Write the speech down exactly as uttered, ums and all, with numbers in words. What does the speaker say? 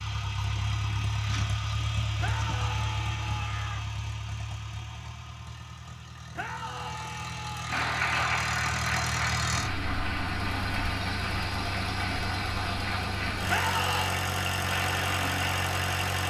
(no speech)